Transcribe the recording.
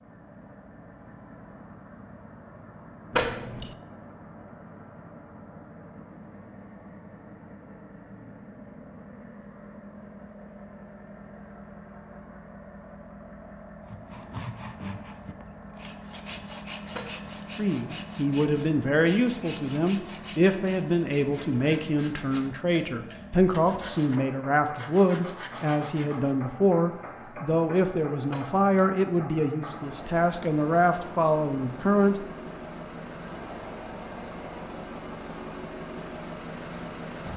He would have been very useful to them if they had been able to make him turn traitor. Pencroft soon made a raft of wood, as he had done before, though if there was no fire, it would be a useless task, and the raft following the current